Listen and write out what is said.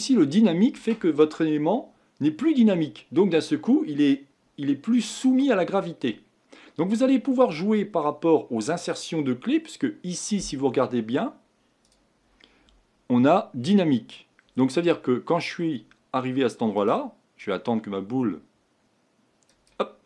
Ici, le dynamique fait que votre élément n'est plus dynamique. Donc, d'un seul coup, il est plus soumis à la gravité. Donc, vous allez pouvoir jouer par rapport aux insertions de clés, puisque ici, si vous regardez bien, on a dynamique. Donc, ça veut dire que quand je suis arrivé à cet endroit-là, je vais attendre que ma boule